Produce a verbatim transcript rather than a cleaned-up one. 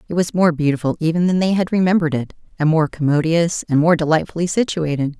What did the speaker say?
It was more beautiful even than they had remembered it, and more commodious and more delightfully situated.